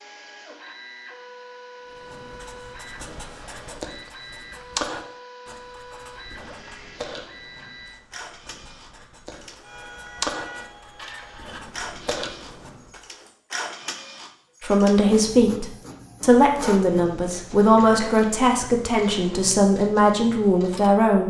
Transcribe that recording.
From under his feet, selecting the numbers with almost grotesque attention to some imagined rule of their own.